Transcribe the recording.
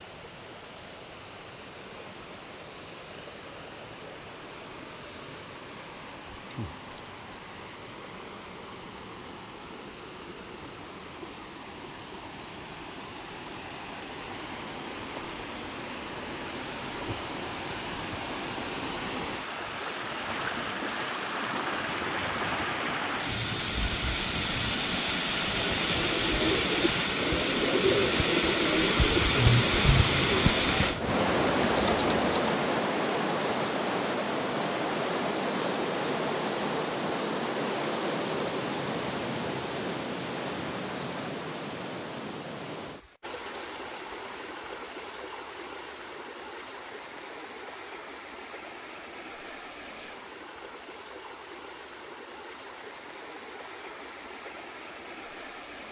(no speech)